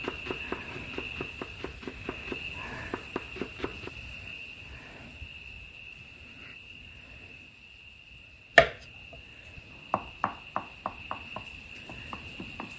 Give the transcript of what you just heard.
(no speech)